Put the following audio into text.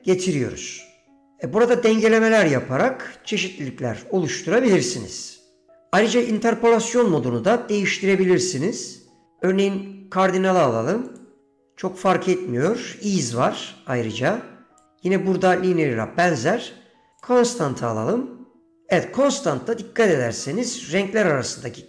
getiriyoruz. Burada dengelemeler yaparak çeşitlilikler oluşturabilirsiniz. Ayrıca interpolasyon modunu da değiştirebilirsiniz. Örneğin kardinali alalım. Çok fark etmiyor. Ease var ayrıca. Yine burada linear wrap benzer. Constant'ı alalım. Evet, Constant'ta dikkat ederseniz renkler arasındaki